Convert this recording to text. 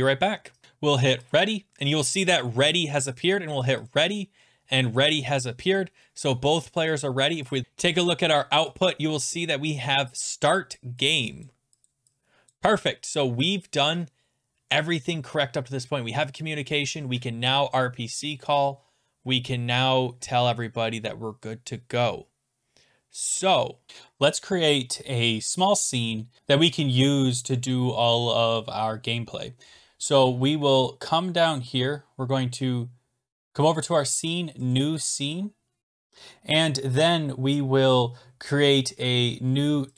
Be right back. We'll hit ready and you'll see that ready has appeared, and we'll hit ready and ready has appeared. So both players are ready. If we take a look at our output, you will see that we have start game. Perfect. So we've done everything correct up to this point. We have communication. We can now RPC call. We can now tell everybody that we're good to go. So let's create a small scene that we can use to do all of our gameplay. So we will come down here. We're going to come over to our scene, new scene, and then we will create a new